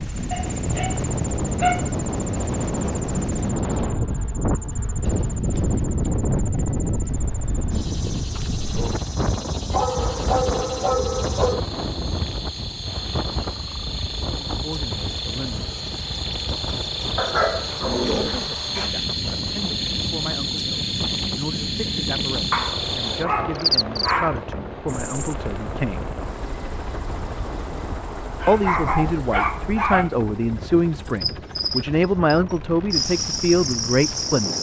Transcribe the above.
오리는 보면은 notice the fact that attendants for my Uncle Toby in order to fix his apparatus, and just give the enemy a shot or two before my Uncle Toby came. All these were painted white 3 times over the ensuing spring, which enabled my Uncle Toby to take the field with great splendor.